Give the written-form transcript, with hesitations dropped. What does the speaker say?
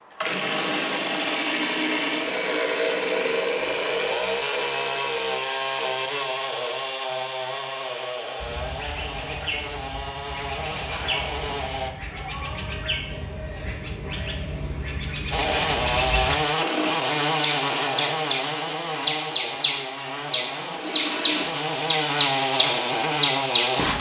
(no speech)